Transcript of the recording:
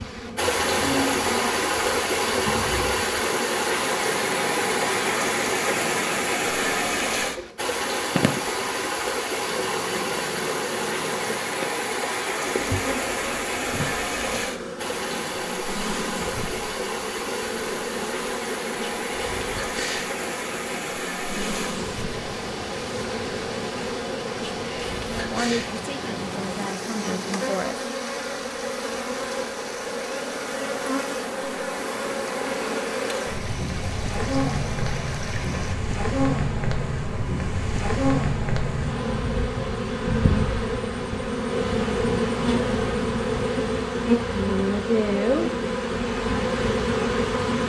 wanted to see them because I hunted in the forest.